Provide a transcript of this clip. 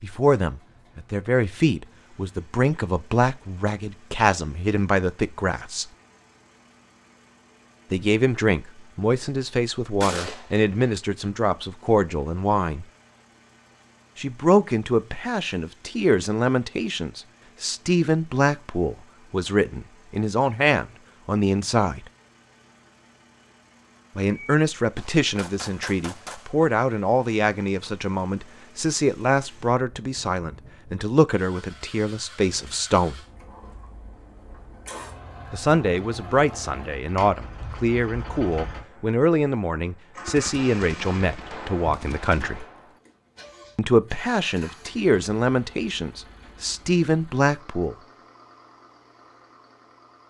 Before them, at their very feet, was the brink of a black, ragged chasm hidden by the thick grass. They gave him drink, moistened his face with water, and administered some drops of cordial and wine. She broke into a passion of tears and lamentations. Stephen Blackpool was written, in his own hand, on the inside. By an earnest repetition of this entreaty, poured out in all the agony of such a moment, Sissy at last brought her to be silent, and to look at her with a tearless face of stone. The Sunday was a bright Sunday in autumn, clear and cool, when early in the morning Sissy and Rachel met to walk in the country. Into a passion of tears and lamentations, Stephen Blackpool